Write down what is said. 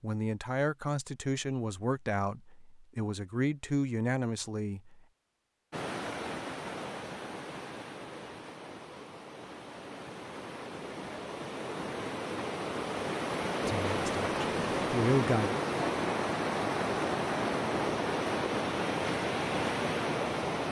When the entire Constitution was worked out, it was agreed to unanimously